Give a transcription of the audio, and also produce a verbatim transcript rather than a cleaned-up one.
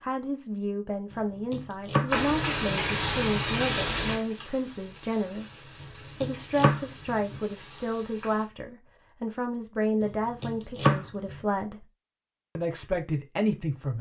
Had his view been from the inside, he would not have made his kings nervous nor his princes generous, for the stress of strife would have stilled his laughter, and from his brain the dazzling pictures would have fled.